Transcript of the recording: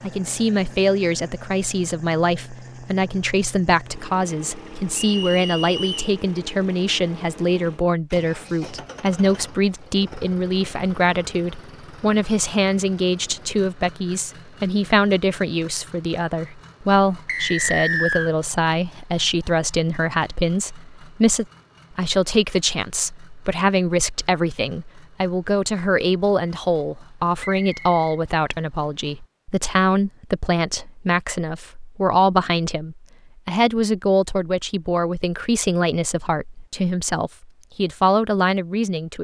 I can see my failures at the crises of my life, and I can trace them back to causes, can see wherein a lightly taken determination has later borne bitter fruit. As Noakes breathed deep in relief and gratitude, one of his hands engaged two of Becky's, and he found a different use for the other. "Well," she said with a little sigh, as she thrust in her hat pins, I shall take the chance, but having risked everything, I will go to her able and whole, offering it all without an apology." The town, the plant, Maxineff, were all behind him. Ahead was a goal toward which he bore with increasing lightness of heart. To himself, he had followed a line of reasoning to